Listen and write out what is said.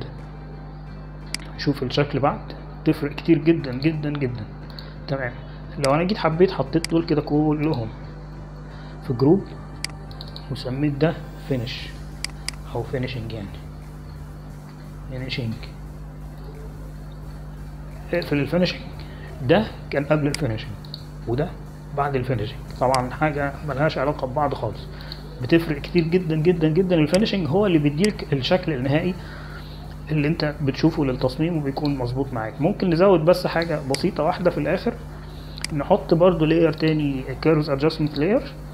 شوف الشكل بعد تفرق كتير جدا جدا جدا. تمام. لو انا جيت حبيت حطيت دول كده كلهم في جروب وسميت ده فينش او فينيشنج، يعني فينيشنج. اقفل الفينيشنج، ده كان قبل الفينيشنج وده بعد الفينيشنج، طبعا حاجه ملهاش علاقه ببعض خالص، بتفرق كتير جدا جدا جدا. الفينيشنج هو اللي بيديلك الشكل النهائي اللي انت بتشوفه للتصميم وبيكون مظبوط معاك. ممكن نزود بس حاجه بسيطه واحده في الاخر، نحط برضو لاير تاني كيرفز ادجستمنت لاير